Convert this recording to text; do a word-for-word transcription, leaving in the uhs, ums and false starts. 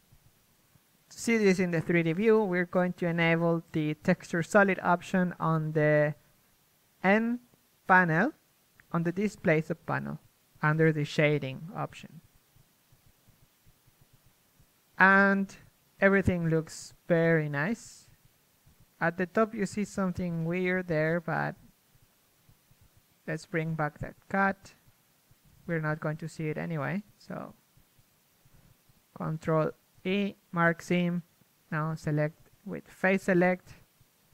To see this in the three D view, we're going to enable the texture solid option on the N panel on the display subpanel under the shading option. And everything looks very nice. At the top you see something weird there, but let's bring back that cut. We're not going to see it anyway, so Control E, mark seam. Now select with face select,